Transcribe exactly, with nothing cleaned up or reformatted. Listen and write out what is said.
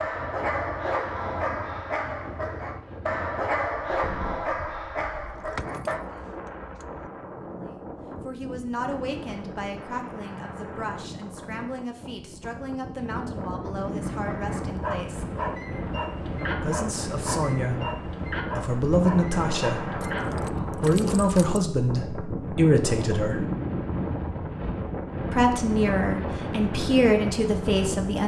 For he was not awakened by a crackling of the brush and scrambling of feet struggling up the mountain wall below his hard resting place. The presence of Sonia, of her beloved Natasha, or even of her husband, irritated her. Crept nearer and peered into the face of the